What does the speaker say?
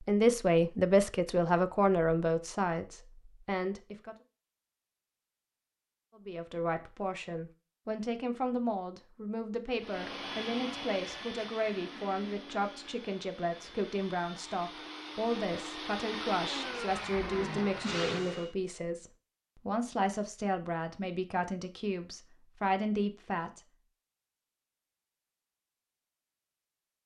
In this way, the biscuits will have a corner on both sides, and, if cut, will be of the right proportion. When taken from the mold, remove the paper and in its place put a gravy formed with chopped chicken giblets cooked in brown stock. All this cut and crush so as to reduce the mixture in little pieces. 1 slice of stale bread may be cut into cubes, fried in deep fat.